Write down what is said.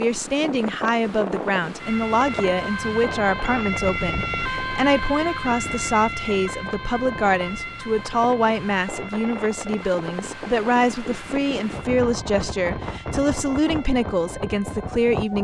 We are standing high above the ground in the loggia into which our apartments open, and I point across the soft haze of the public gardens to a tall white mass of university buildings that rise with a free and fearless gesture to lift saluting pinnacles against the clear evening